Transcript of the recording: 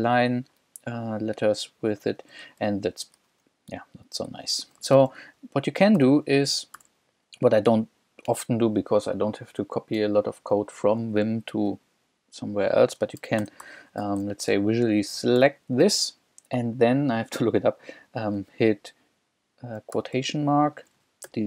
line letters with it, and that's not so nice. So what you can do is, what I don't often do because I don't have to copy a lot of code from Vim to somewhere else, but you can let's say visually select this, and then I have to look it up, hit quotation mark,